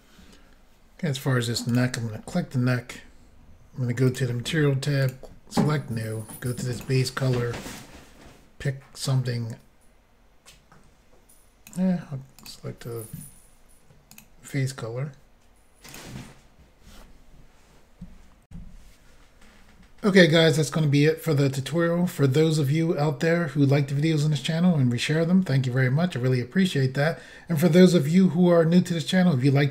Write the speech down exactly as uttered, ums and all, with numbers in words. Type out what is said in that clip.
As far as this neck, I'm going to click the neck. I'm going to go to the material tab, select new, go to this base color, pick something. Yeah, I'll select a face color. Okay guys, that's going to be it for the tutorial. For those of you out there who like the videos on this channel and reshare them, thank you very much. I really appreciate that. And for those of you who are new to this channel, if you like